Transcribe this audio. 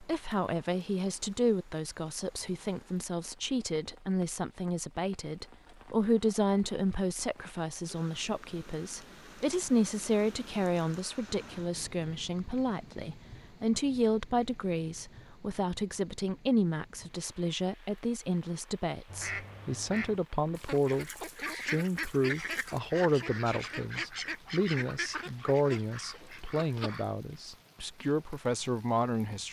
If, however, he has to do with those gossips who think themselves cheated unless something is abated, or who design to impose sacrifices on the shopkeepers, it is necessary to carry on this ridiculous skirmishing politely, and to yield by degrees, without exhibiting any marks of displeasure at these endless debates. He centered upon the portal, streamed through a horde of the metal things, leading us, guarding us, playing about us. Obscure professor of modern history